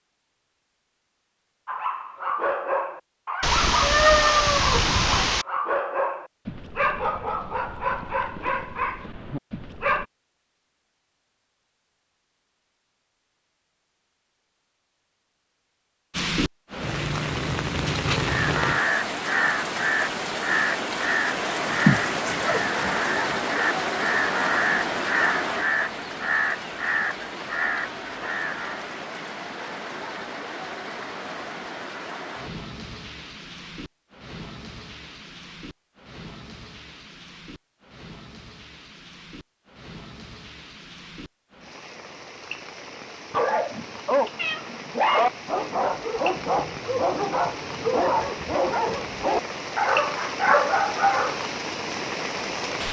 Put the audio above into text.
Oh!